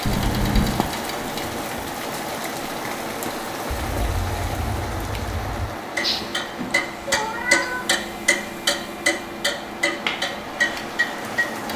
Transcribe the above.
(no speech)